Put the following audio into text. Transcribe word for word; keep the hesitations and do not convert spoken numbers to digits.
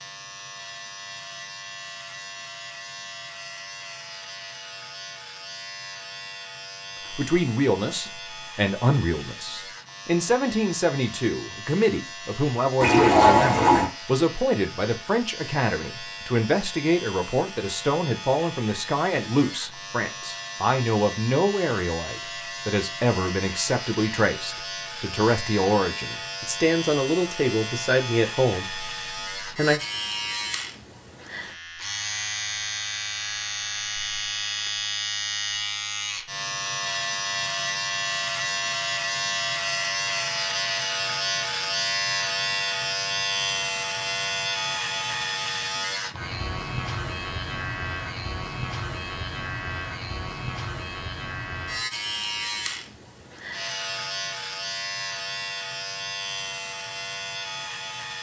Between realness and unrealness. In seventeen seventy-two, a committee, of whom Lavoisier was a member, was appointed by the French Academy to investigate a report that a stone had fallen from the sky at Luce, France. I know of no aerolite that has ever been acceptably traced to terrestrial origin. It stands on a little table beside me at home, and I...